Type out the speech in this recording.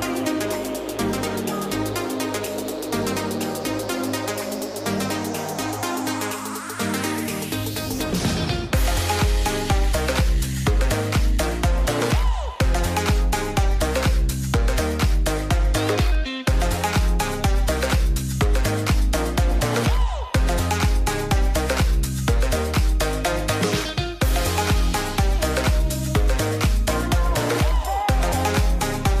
(no speech)